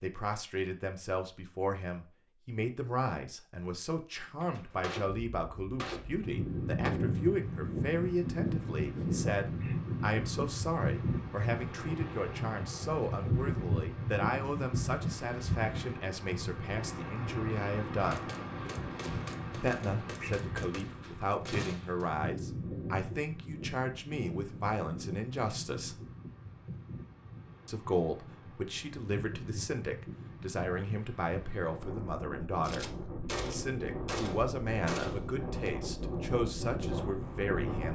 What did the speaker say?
They prostrated themselves before him. He made them rise, and was so charmed by Jalib al-Kulub's beauty, that after viewing her very attentively, he said, "I am so sorry for having treated your charms so unworthily, that I owe them such a satisfaction as may surpass the injury I have done." "Fetnah," said the caliph, without bidding her rise, "I think you charge me with violence and injustice." Of gold, which she delivered to the syndic, desiring him to buy apparel for the mother and daughter. The syndic, who was a man of a good taste, chose such as were very handsome.